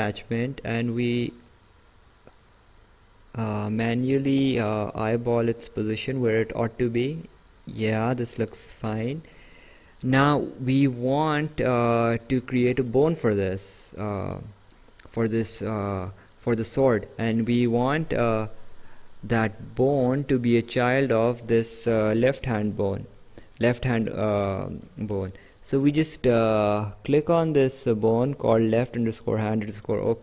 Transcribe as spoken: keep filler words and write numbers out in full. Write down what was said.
attachment, and we uh, manually uh, eyeball its position where it ought to be. Yeah, this looks fine. Now we want uh, to create a bone for this uh, for this uh, for the sword, and we want uh, that bone to be a child of this uh, left hand bone left hand uh, bone. So we just uh, click on this uh, bone called left underscore hand underscore